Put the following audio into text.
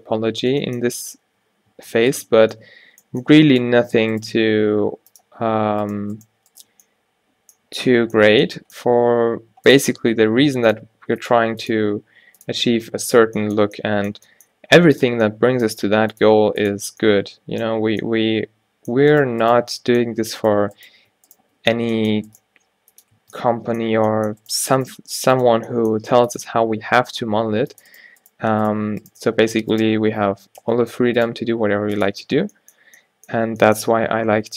topology in this phase, but really nothing too great, for basically the reason that we're trying to achieve a certain look, and everything that brings us to that goal is good. You know, we're not doing this for any company or someone who tells us how we have to model it. So basically we have all the freedom to do whatever we like to do, and that's why I like